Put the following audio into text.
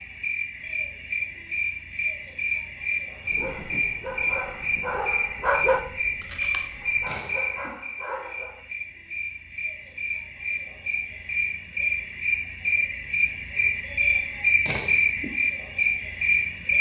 (no speech)